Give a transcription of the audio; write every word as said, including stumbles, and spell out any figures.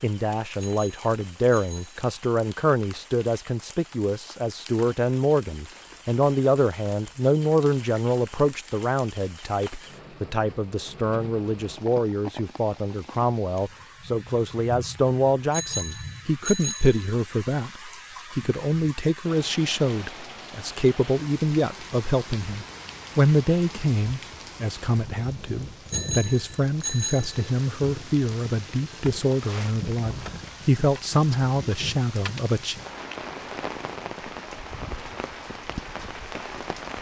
In dash and light-hearted daring, Custer and Kearny stood as conspicuous as Stuart and Morgan. And on the other hand, no Northern general approached the Roundhead type, the type of the stern religious warriors who fought under Cromwell, so closely as Stonewall Jackson. He couldn't pity her for that. He could only take her as she showed, as capable even yet of helping him. When the day came, as come it had to, that his friend confessed to him her fear of a deep disorder in her blood, he felt somehow the shadow of a ch-